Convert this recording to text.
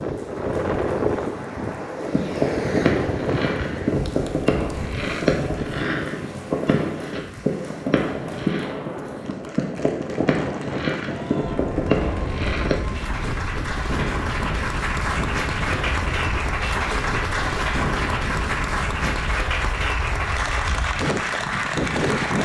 (no speech)